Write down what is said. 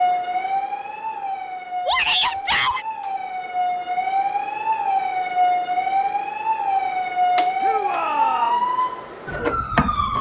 What are you doing?